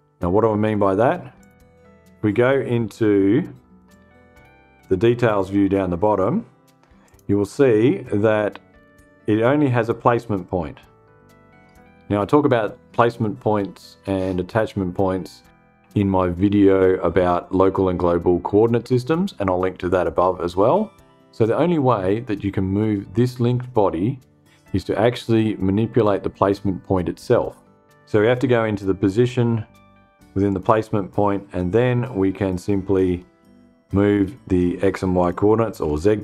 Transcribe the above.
Now, what do I mean by that? We go into the details view down the bottom, you will see that it only has a placement point. Now, I talk about placement points and attachment points in my video about local and global coordinate systems, and I'll link to that above as well. So the only way that you can move this linked body is to actually manipulate the placement point itself. So we have to go into the position within the placement point, and then we can simply move the X and Y coordinates, or Z